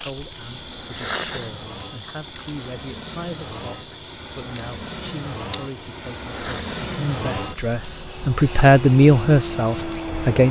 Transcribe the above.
told Anne to get still and have tea ready at 5 o'clock, but now she must hurry to take off her second best dress and prepare the meal herself against